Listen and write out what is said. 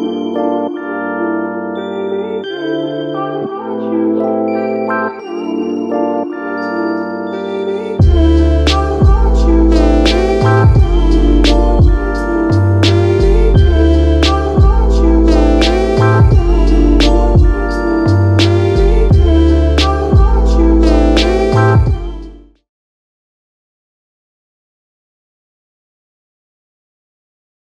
(no speech)